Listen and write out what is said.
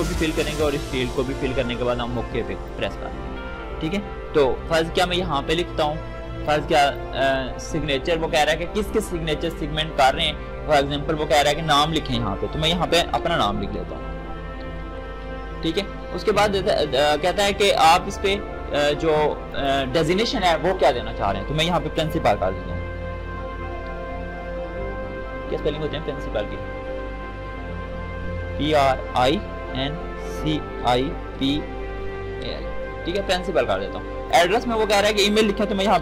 को भी फिल करेंगे और इस फील्ड को भी फिल करने के बाद हम ओके पे प्रेस करेंगे। ठीक है, तो फर्स्ट क्या मैं यहाँ पे लिखता हूँ, फर्स्ट क्या सिग्नेचर, वो कह रहा है कि किस किस सिग्नेचर सेगमेंट कर रहे हैं। फॉर एग्जांपल वो कह रहा है कि नाम लिखें यहाँ पे, तो मैं यहाँ पे अपना नाम लिख लेता हूँ। ठीक है, उसके बाद कहता है कि आप इस पे जो डेजिग्नेशन है वो क्या देना चाह रहे हैं, तो मैं यहाँ पे प्रिंसिपल कर देता हूँ। क्या स्पेलिंग होते हैं प्रिंसिपल की? PRINCIPAL। ठीक है, प्रिंसिपल कर देता हूँ। एड्रेस में वो कह रहा है कि ईमेल लिखा, तो मैं यहाँ